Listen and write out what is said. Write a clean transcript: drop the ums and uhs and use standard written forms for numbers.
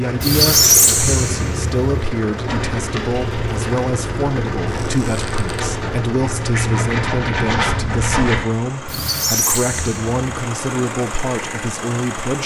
The idea of heresy still appeared detestable as well as formidable to that prince, and whilst his resentment against the See of Rome had corrected one considerable part of his early pledge